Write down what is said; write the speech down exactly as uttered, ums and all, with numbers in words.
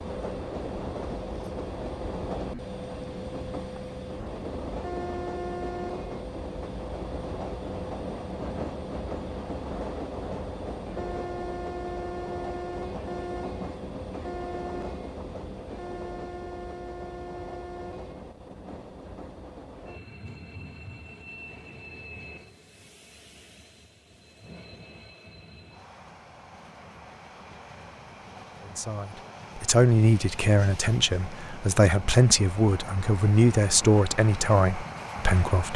It only needed care and attention, as they had plenty of wood and could renew their store at any time. Pencroft.